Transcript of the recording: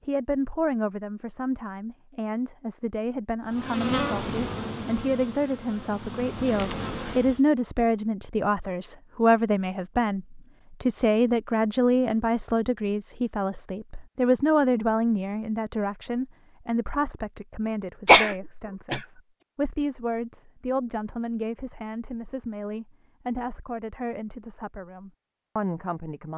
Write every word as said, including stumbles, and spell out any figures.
He had been poring over them for some time, and, as the day had been uncommonly sultry, and he had exerted himself a great deal, it is no disparagement to the authors, whoever they may have been, to say that gradually and by slow degrees he fell asleep. There was no other dwelling near in that direction, and the prospect it commanded was very extensive. With these words the old gentleman gave his hand to Missus Maylie, and escorted her into the supper room. One company